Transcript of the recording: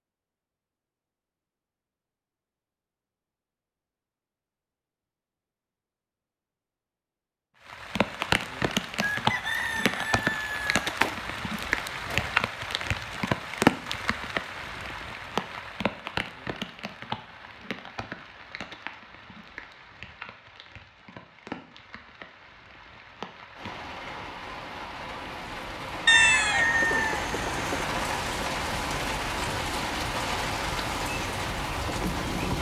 (no speech)